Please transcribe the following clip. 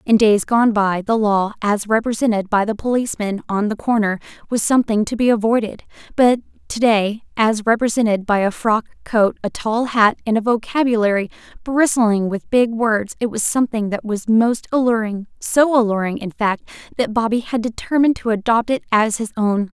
In days gone by, the law, as represented by the policeman on the corner, was something to be avoided. But today, as represented by a frock coat, a tall hat, and a vocabulary bristling with big words, it was something that was most alluring. So alluring, in fact, that Bobby had determined to adopt it as his own.